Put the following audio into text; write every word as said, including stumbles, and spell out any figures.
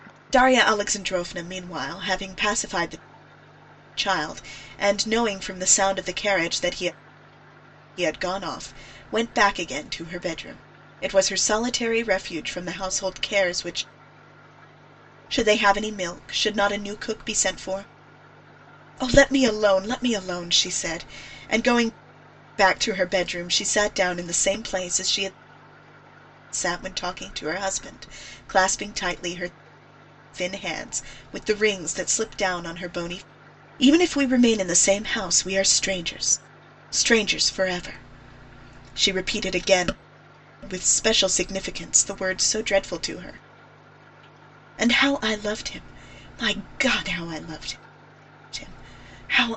Darya Alexandrovna meanwhile, having pacified the child, and knowing from the sound of the carriage that he had gone off, went back again to her bedroom. It was her solitary refuge from the household cares which... Should they have any milk? Should not a new cook be sent for? "Oh, let me alone, let me alone!" she said, and going back to her bedroom, she sat down in the same place as she had sat when talking to her husband, clasping tightly her thin hands, with the rings that slipped down on her bony... "Even if we remain in the same house, we are strangers, strangers forever." She repeated again, with special significance, the words so dreadful to her. "And how I loved him! My God, how I loved him! How